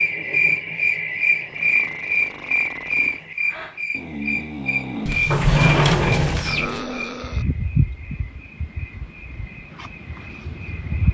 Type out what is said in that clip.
(no speech)